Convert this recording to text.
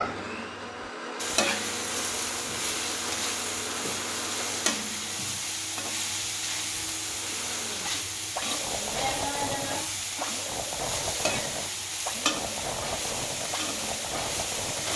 (no speech)